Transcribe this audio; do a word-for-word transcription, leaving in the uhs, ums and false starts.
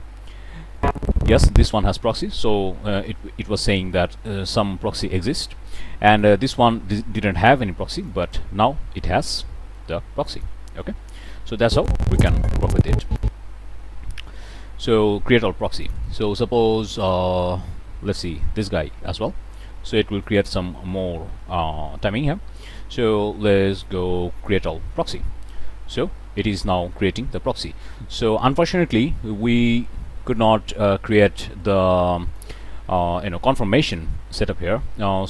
Yes, this one has proxy, so uh, it, it was saying that uh, some proxy exists, and uh, this one didn't have any proxy, but now it has the proxy. Okay, so that's how we can work with it. So create all proxy. So suppose uh, let's see this guy as well, so it will create some more uh, timing here. So let's go create all proxy. So it is now creating the proxy. So unfortunately we could not uh, create the uh, you know confirmation setup here. Uh,